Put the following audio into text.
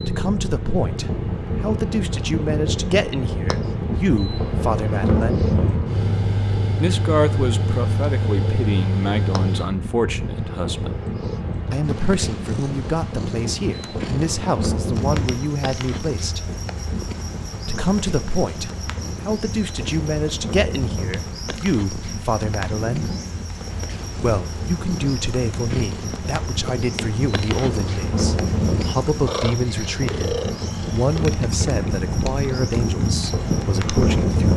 To come to the point, how the deuce did you manage to get in here? You, Father Madeleine? Miss Garth was prophetically pitying Magdalen's unfortunate husband. I am the person for whom you got the place here, and this house is the one where you had me placed. To come to the point, how the deuce did you manage to get in here? You, Father Madeleine? Well, you can do today for me that which I did for you in the olden days. The hubbub of demons retreated. One would have said that a choir of angels was approaching through